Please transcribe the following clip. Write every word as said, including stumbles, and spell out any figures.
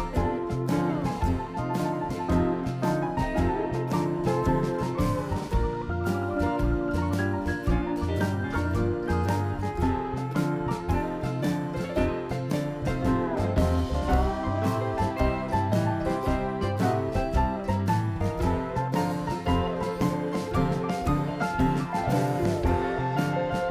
(no speech)